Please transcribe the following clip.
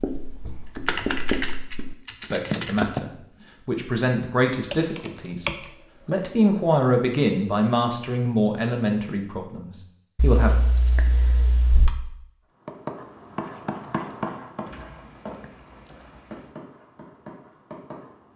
aspects of the matter, which present the greatest difficulties, let the inquirer begin by mastering more elementary problems. He will have